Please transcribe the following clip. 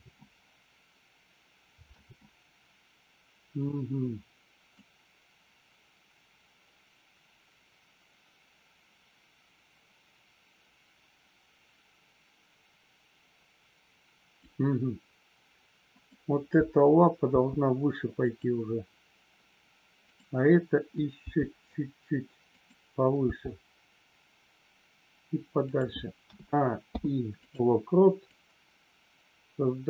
Mhm. Мгм. Вот эта лапа должна выше пойти уже, а это еще чуть-чуть повыше и подальше. И локрот создать.